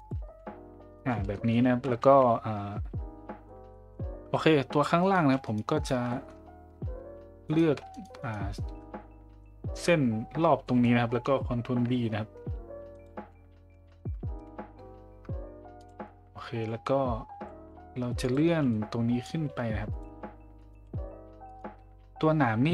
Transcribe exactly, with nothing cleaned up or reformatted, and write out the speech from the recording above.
อ่าแบบนี้นะแล้วก็อ่าโอเคตัวข้างล่างนะผมก็จะเลือกอ่าเส้นรอบตรงนี้นะครับแล้วก็ Ctrl B นะครับโอเคแล้วก็เราจะเลื่อนตรงนี้ขึ้นไปนะครับตัวหนามนี่